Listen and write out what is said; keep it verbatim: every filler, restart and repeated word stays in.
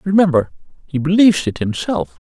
Remember, he believes it himself.